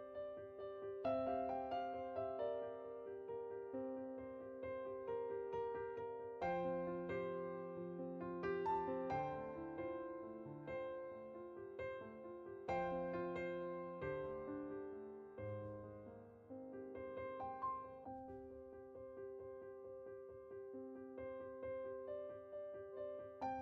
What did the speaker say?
(no speech)